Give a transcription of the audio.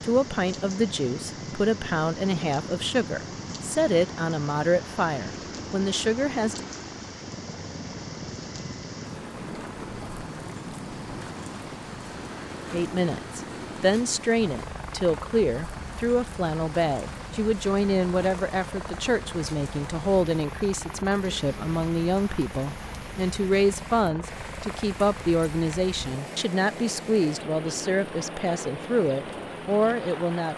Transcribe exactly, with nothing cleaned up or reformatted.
To a pint of the juice, put a pound and a half of sugar. Set it on a moderate fire. When the sugar has eight minutes, then strain it till clear through a flannel bag. She would join in whatever effort the church was making to hold and increase its membership among the young people and to raise funds to keep up the organization. It should not be squeezed while the syrup is passing through it, or it will not